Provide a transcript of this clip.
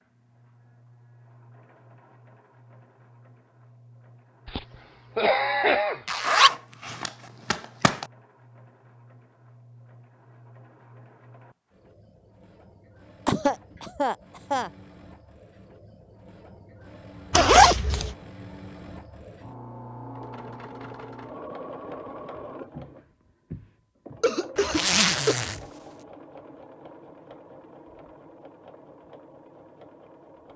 (no speech)